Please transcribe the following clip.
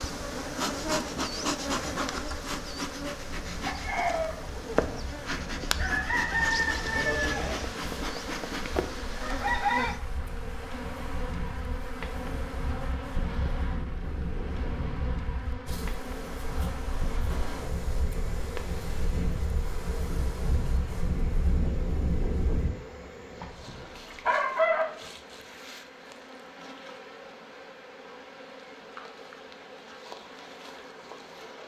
(no speech)